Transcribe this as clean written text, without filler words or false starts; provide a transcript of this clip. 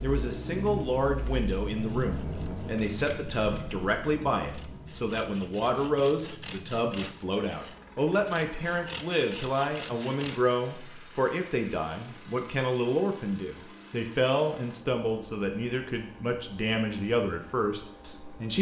There was a single large window in the room, and they set the tub directly by it, so that when the water rose, the tub would float out. Oh, let my parents live till I, a woman, grow, for if they die, what can a little orphan do? They fell and stumbled so that neither could much damage the other at first, and she